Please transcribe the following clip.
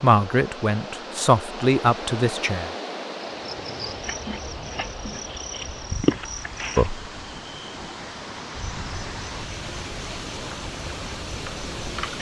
Margaret went softly up to this chair.